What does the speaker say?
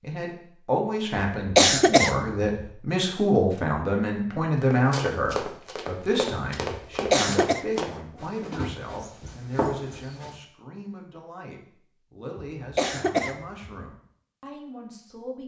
It had always happened before that Miss Hoole found them and pointed them out to her, but this time she found a big one quite herself, and there was a general scream of delight. Lily has found a mushroom.